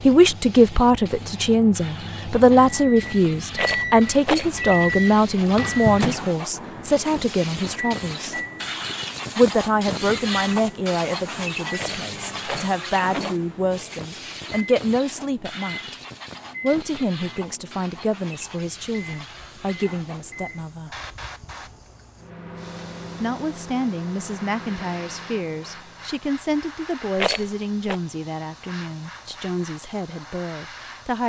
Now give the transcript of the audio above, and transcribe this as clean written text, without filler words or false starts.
He wished to give part of it to Cienzo, but the latter refused, and taking his dog and mounting once more on his horse, set out again on his travels. Would that I had broken my neck ere I ever came to this place, to have bad food, worse drink, and get no sleep at night. Woe to him who thinks to find a governess for his children by giving them a stepmother. Notwithstanding Mrs. McIntyre's fears, she consented to the boys visiting Jonesy that afternoon, which Jonesy's head had boiled, to hide